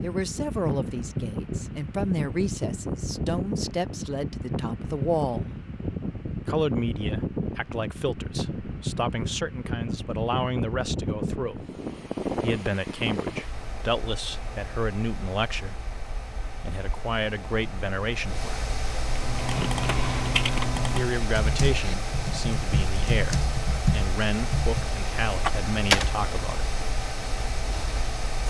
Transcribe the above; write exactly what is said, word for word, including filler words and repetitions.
There were several of these gates, and from their recesses, stone steps led to the top of the wall. Colored media act like filters, stopping certain kinds but allowing the rest to go through. He had been at Cambridge, doubtless had heard Newton lecture, and had acquired a great veneration for it. The theory of gravitation seemed to be in the air, and Wren, Hooke, and Hallett had many a talk about it.